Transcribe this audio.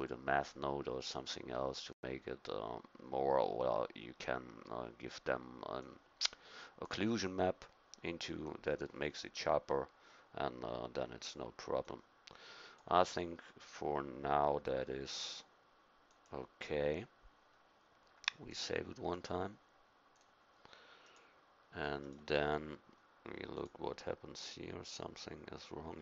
with a math node or something else to make it more, or you can give them an occlusion map into that, it makes it sharper, and then it's no problem. I think for now that is okay. We save it one time, and then we look what happens here. Something is wrong